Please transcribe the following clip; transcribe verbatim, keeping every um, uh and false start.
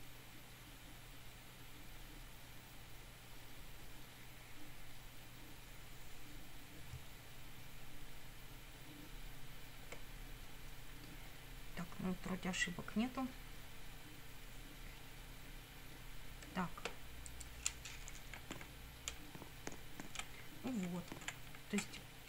Так, ну вроде ошибок нету. Так. Вот. То есть